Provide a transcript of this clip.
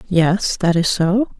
Yes, that is so.